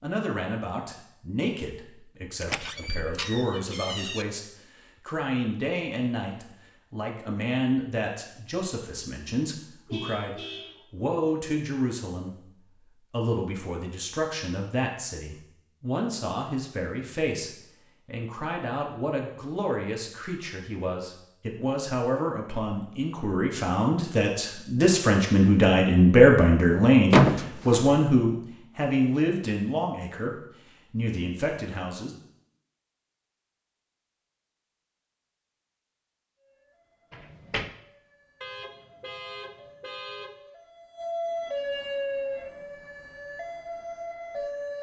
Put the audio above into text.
Another ran about naked, except a pair of drawers about his waist, crying day and night, like a man that Josephus mentions, who cried, "Woe to Jerusalem," a little before the destruction of that city. One saw his very face, and cried out what a glorious creature he was. It was, however, upon inquiry found that this Frenchman who died in Bearbinder Lane was one who, having lived in Longacre, near the infected houses,